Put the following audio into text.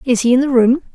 Is he in the room?